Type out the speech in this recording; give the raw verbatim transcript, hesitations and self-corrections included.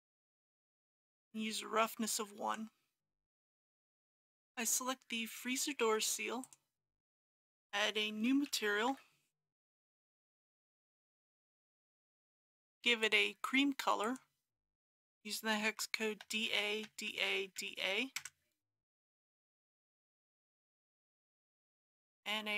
Use a roughness of one. I select the freezer door seal, add a new material, give it a cream color, using the hex code D A D A D A, and a